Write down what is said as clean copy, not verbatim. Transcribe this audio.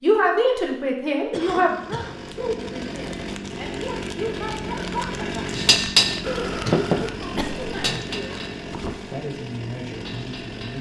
You have eaten with him. You have drunk food with him. And yet you have not talked about it. That is a